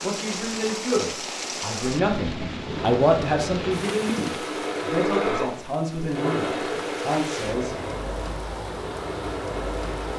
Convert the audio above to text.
What do you do that is good? I bring nothing. I want to have something given me. Therefore, it's Hans with an order. Hans says,